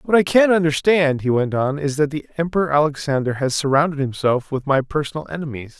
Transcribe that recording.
What I can't understand, he went on, is that the Emperor Alexander has surrounded himself with my personal enemies.